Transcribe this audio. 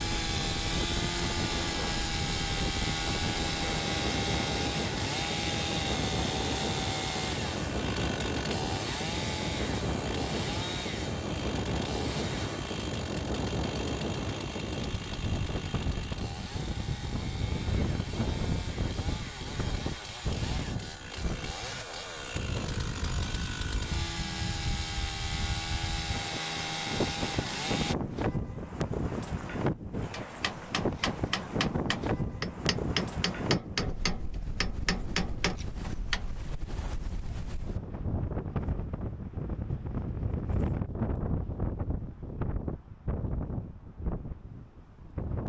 (no speech)